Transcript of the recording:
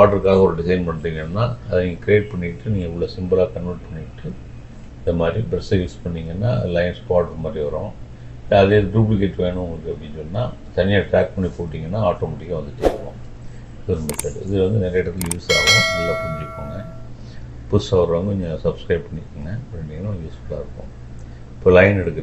ஆர்டருக்காக ஒரு டிசைன் பண்ணுறீங்கன்னா அதை நீங்கள் க்ரியேட் பண்ணிவிட்டு நீங்கள் இவ்வளோ சிம்பிளாக கன்வெர்ட் பண்ணிவிட்டு இந்த மாதிரி ப்ரெஷ்ஷை யூஸ் பண்ணிங்கன்னா லைன்ஸ் பார்டர் மாதிரி வரும். அதே டூப்ளிகேட் வேணும் உங்களுக்கு அப்படின்னு சொன்னால் தனியாக ட்ராக் பண்ணி போட்டிங்கன்னா ஆட்டோமேட்டிக்காக வந்துட்டே வரும். இது ஒரு மெத்தட். இது வந்து நிறைய இடத்துல யூஸ் ஆகும். நல்லா புரிஞ்சுக்கோங்க. புதுசாக வர்றவங்க கொஞ்சம் சப்ஸ்கிரைப் பண்ணிக்கோங்க. பண்ணிங்கன்னா யூஸ்ஃபுல்லாக இருக்கும். இப்போ லைன் எடுக்க